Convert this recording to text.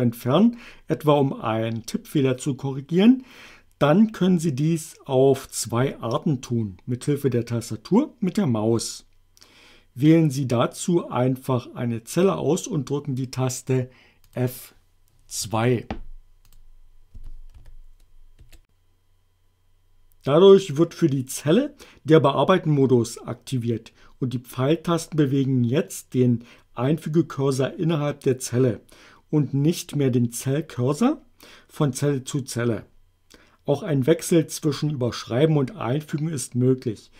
entfernen, etwa um einen Tippfehler zu korrigieren, dann können Sie dies auf 2 Arten tun, mithilfe der Tastatur mit der Maus. Wählen Sie dazu einfach eine Zelle aus und drücken die Taste F2. Dadurch wird für die Zelle der Bearbeiten-Modus aktiviert und die Pfeiltasten bewegen jetzt den Einfüge-Cursor innerhalb der Zelle und nicht mehr den Zellcursor von Zelle zu Zelle. Auch ein Wechsel zwischen Überschreiben und Einfügen ist möglich.